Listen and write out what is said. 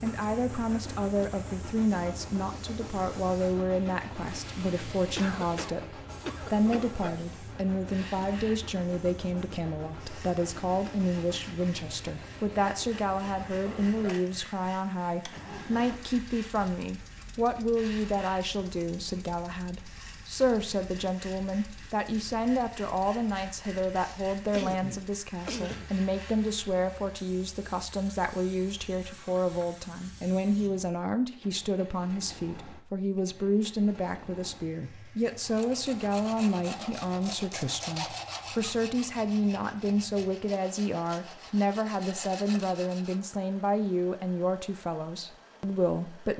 And Ida promised other of the 3 knights not to depart while they were in that quest, but if fortune caused it. Then they departed, and within 5 days' journey they came to Camelot, that is called in English Winchester. With that Sir Galahad heard in the leaves cry on high, "Knight, keep thee from me. What will ye that I shall do?" said Galahad. "Sir," said the gentlewoman, "that ye send after all the knights hither that hold their lands of this castle, and make them to swear for to use the customs that were used heretofore of old time." And when he was unarmed, he stood upon his feet, for he was bruised in the back with a spear. Yet so as Sir Galahad might, he armed Sir Tristram. For certes had ye not been so wicked as ye are, never had the 7 brethren been slain by you and your 2 fellows. But